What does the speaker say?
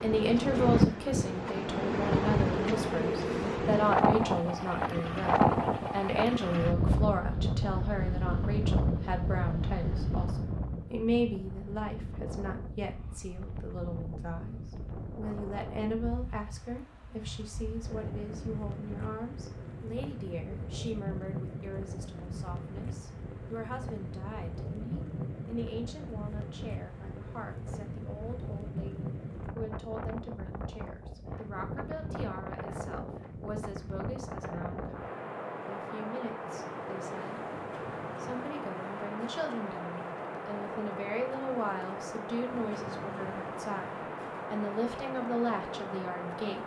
In the intervals of kissing, they told one another in whispers that Aunt Rachel was not doing well, and Angela woke Flora to tell her that Aunt Rachel had brown titus also. It may be that life has not yet sealed the little one's eyes. Will you let Annabel ask her if she sees what it is you hold in your arms? Lady dear, she murmured with irresistible softness, your husband died, didn't he? In the ancient walnut chair by the hearth sat the old lady who had told them to bring chairs. The rocker-built tiara itself was as bogus as an outcome. In a few minutes, they said, somebody go and bring the children down. And within a very little while, subdued noises were heard outside, and the lifting of the latch of the yard gate.